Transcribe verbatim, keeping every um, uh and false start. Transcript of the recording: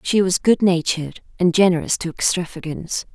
She was good-natured and generous to extravagance.